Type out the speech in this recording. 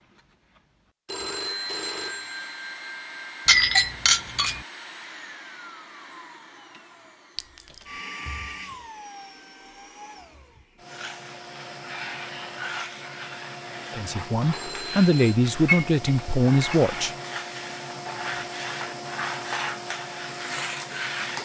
Expensive one, and the ladies would not let him pawn his watch.